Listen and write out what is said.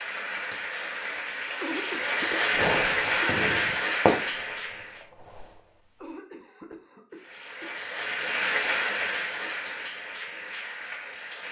(no speech)